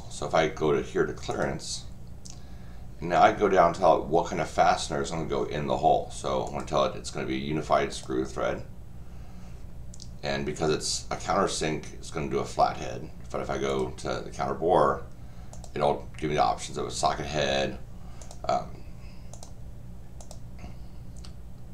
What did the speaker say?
So if I go to here to clearance, now I go down and tell it what kind of fastener is going to go in the hole. So I'm going to tell it it's going to be a unified screw thread. And because it's a countersink, it's going to do a flathead. But if I go to the counter bore, it'll give me the options of a socket head,